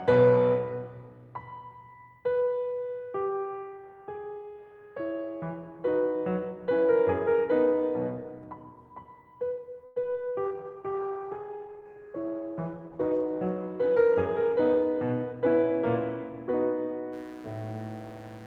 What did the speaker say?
(no speech)